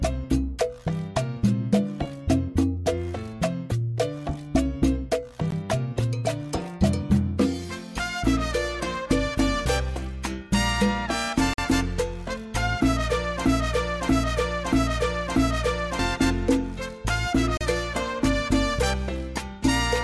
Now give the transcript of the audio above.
(no speech)